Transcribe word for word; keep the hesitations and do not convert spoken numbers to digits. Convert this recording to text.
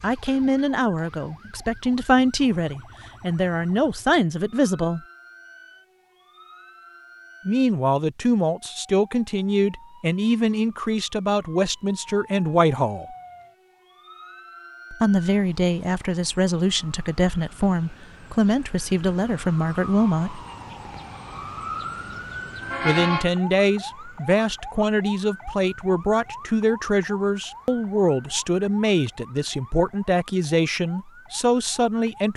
I came in an hour ago, expecting to find tea ready, and there are no signs of it visible." Meanwhile, the tumults still continued and even increased about Westminster and Whitehall. On the very day after this resolution took a definite form, Clement received a letter from Margaret Wilmot. Within ten days, vast quantities of plate were brought to their treasurers. The whole world stood amazed at this important accusation, so suddenly entered